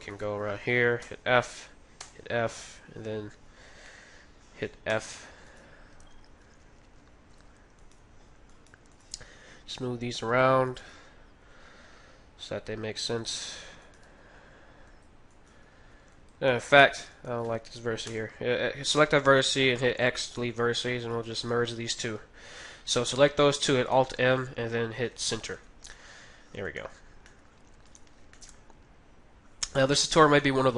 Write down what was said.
can go around here, hit F, and then hit F. Just move these around so that they make sense. In fact, I don't like this vertex here. Select that vertex and hit X to leave vertices, and we'll just merge these two. So select those two, hit Alt M, and then hit center. There we go. Now this tutorial might be one of